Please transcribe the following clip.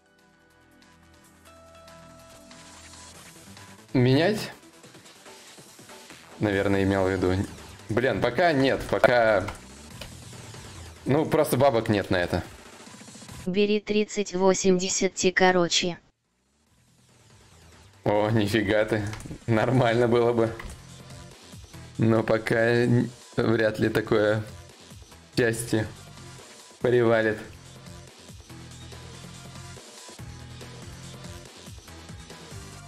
Менять? Наверное, имел в виду. Блин, пока нет, пока... Ну, просто бабок нет на это. Бери 3080, короче. О, нифига ты. Нормально было бы. Но пока вряд ли такое счастье привалит.